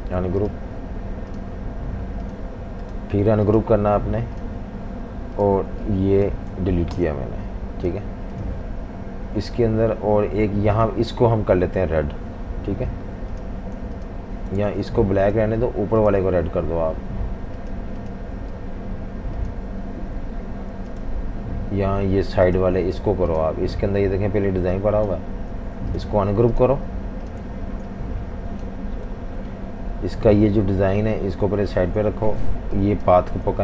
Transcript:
Ungroup, फिर ungroup करना आपने और ये डिलीट किया मैंने, ठीक है। इसके अंदर और एक यहाँ इसको हम कर लेते हैं रेड, ठीक है। यहाँ इसको ब्लैक रहने दो, ऊपर वाले को रेड कर दो आप। यहाँ ये साइड वाले इसको करो आप, इसके अंदर ये देखें पहले डिज़ाइन पड़ा हुआ है, इसको अनग्रुप करो। इसका ये जो डिज़ाइन है इसको पहले साइड पे रखो, ये पाथ को पकड़